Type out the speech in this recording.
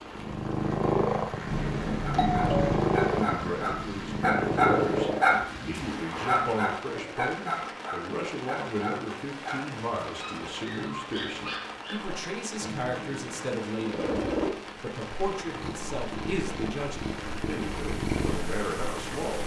He portrays his characters instead of labeling, but the portrait itself is the judgment. No matter how small,